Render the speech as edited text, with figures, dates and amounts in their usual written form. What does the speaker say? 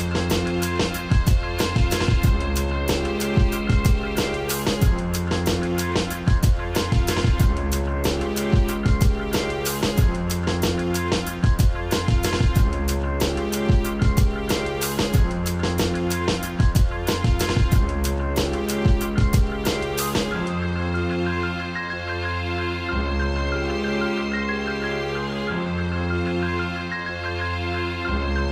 (no speech)